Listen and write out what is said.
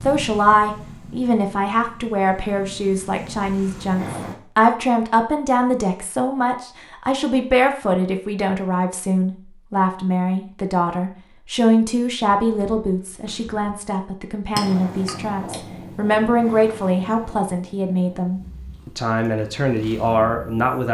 So shall I, even if I have to wear a pair of shoes like Chinese junks. I've tramped up and down the deck so much, I shall be barefooted if we don't arrive soon," laughed Mary, the daughter, showing 2 shabby little boots as she glanced up at the companion of these tramps, remembering gratefully how pleasant he had made them. Time and eternity are, not without